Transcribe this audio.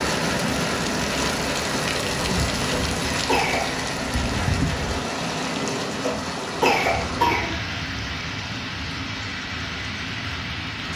(no speech)